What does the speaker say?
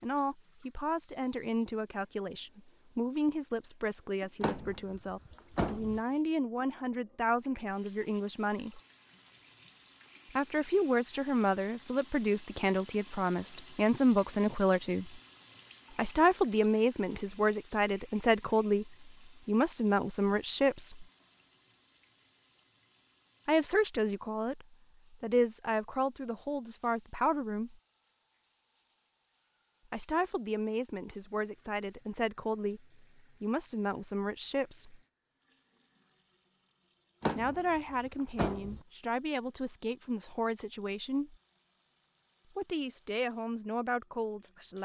In all, he paused to enter into a calculation, moving his lips briskly as he whispered to himself, "Between 90 and 100,000 pounds of your English money." After a few words to her mother, Philip produced the candles he had promised, and some books and a quill or two. I stifled the amazement his words excited, and said coldly, "You must have met with some rich ships." "I have searched, as you call it. That is, I have crawled through the holds as far as the powder room." I stifled the amazement his words excited, and said coldly, "You must have met with some rich ships." Now that I had a companion, should I be able to escape from this horrid situation? What do ye stay-at-homes know about colds?